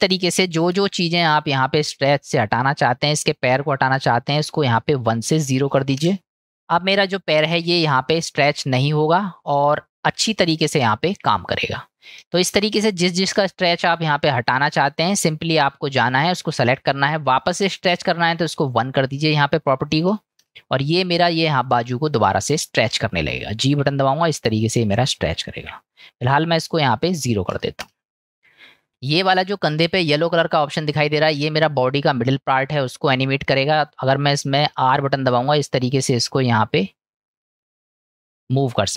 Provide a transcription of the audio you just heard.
तरीके से जो चीजें आप यहाँ पे स्ट्रेच से हटाना चाहते हैं, इसके पैर को हटाना चाहते हैं, इसको यहाँ पे 1 से 0 कर दीजिए। अब मेरा जो पैर है ये यहाँ पे स्ट्रेच नहीं होगा और अच्छी तरीके से यहाँ पे काम करेगा। तो इस तरीके से जिसका स्ट्रेच आप यहाँ पे हटाना चाहते हैं, सिंपली आपको जाना है, उसको सेलेक्ट करना है, वापस से स्ट्रेच करना है तो इसको 1 कर दीजिए यहाँ पे प्रॉपर्टी को, और ये मेरा ये यहाँ बाजू को दोबारा से स्ट्रेच करने लगेगा। जी बटन दबाऊंगा, इस तरीके से मेरा स्ट्रेच करेगा। फिलहाल मैं इसको यहाँ पे 0 कर देता हूँ। ये वाला जो कंधे पे येलो कलर का ऑप्शन दिखाई दे रहा है, ये मेरा बॉडी का मिडिल पार्ट है, उसको एनिमेट करेगा। अगर मैं इसमें R बटन दबाऊंगा, इस तरीके से इसको यहाँ पे मूव कर सकता हूं।